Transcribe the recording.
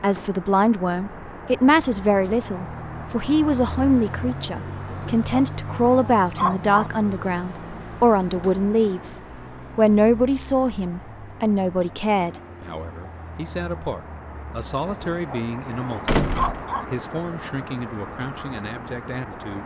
As for the Blindworm, it mattered very little, for he was a homely creature, content to crawl about in the dark underground or under wooden leaves, where nobody saw him and nobody cared. However, he sat apart, a solitary being in a multitude, his form shrinking into a crouching and abject attitude